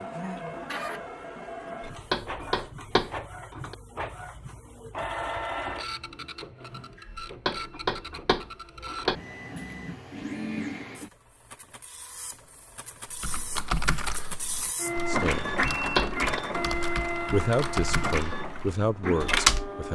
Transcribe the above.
Without discipline, without words,